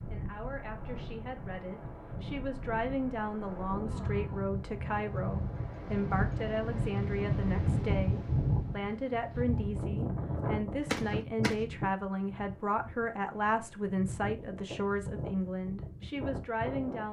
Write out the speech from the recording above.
An hour after she had read it, she was driving down the long straight road to Cairo, embarked at Alexandria the next day, landed at Brindisi, and this night and day traveling had brought her at last within sight of the shores of England. She was driving down